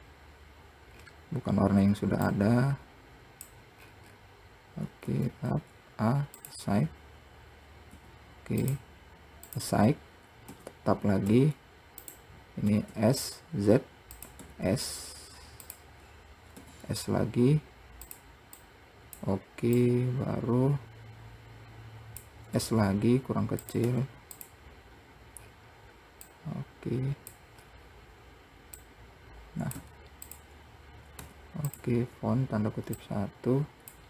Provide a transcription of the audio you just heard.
bukan warna yang sudah ada. Oke, tab A, assign. Oke, assign, tab lagi, ini S, Z, S lagi. Oke, baru S lagi, kurang kecil. Oke, nah, oke, font tanda kutip 1,